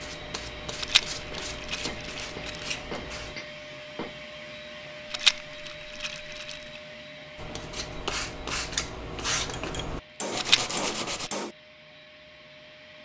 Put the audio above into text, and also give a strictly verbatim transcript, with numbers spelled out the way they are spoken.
(no speech)